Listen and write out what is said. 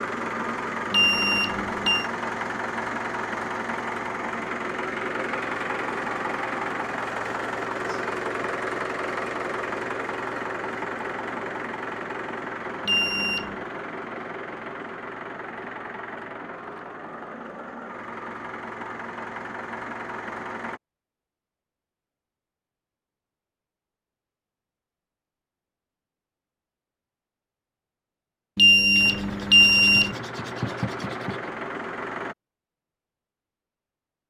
(no speech)